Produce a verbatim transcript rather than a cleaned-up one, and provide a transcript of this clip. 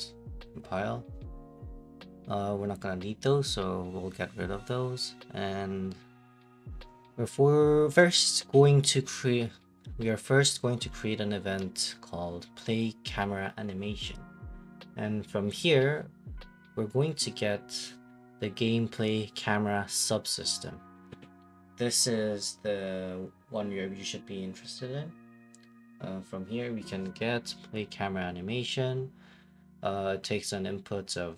compile. Uh, we're not gonna need those, so we'll get rid of those. And we're first going to create we are first going to create an event called play camera animation, and from here we're going to get the gameplay camera subsystem. This is the one you should be interested in. Uh, from here we can get play camera animation. Uh, it takes an input of